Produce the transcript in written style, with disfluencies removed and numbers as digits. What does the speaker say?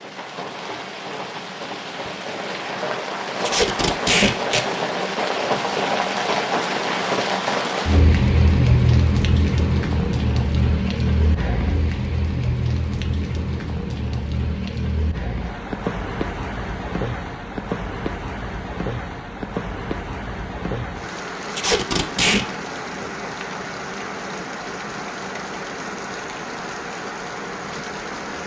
(no speech)